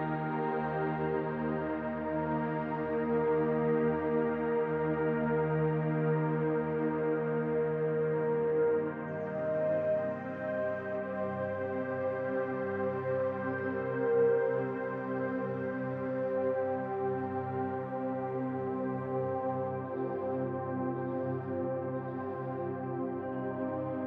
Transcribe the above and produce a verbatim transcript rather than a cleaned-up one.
(no speech)